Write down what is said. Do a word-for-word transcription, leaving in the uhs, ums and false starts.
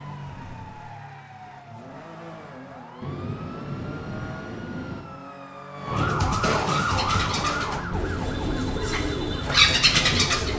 (no speech)